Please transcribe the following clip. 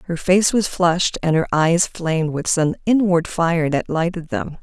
Her face was flushed and her eyes flamed with some inward fire that lighted them.